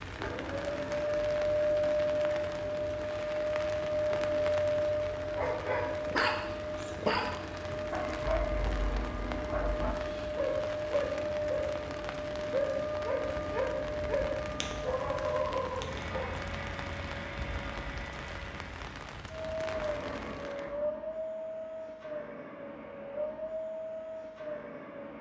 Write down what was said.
(no speech)